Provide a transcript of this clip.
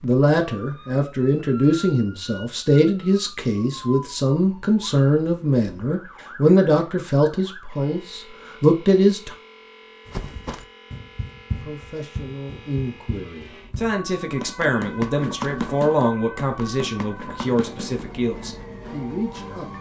The latter, after introducing himself, stated his case with some concern of manner, when the doctor felt his pulse, looked at his professional inquiry. Scientific experiment will demonstrate before long what composition will cure specific ills. He reached up